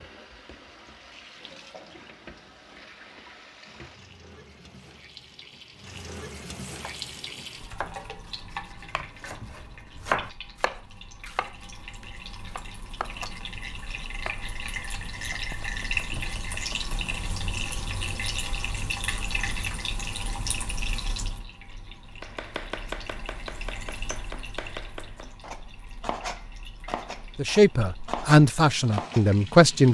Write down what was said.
The shaper and fashioner in them questioned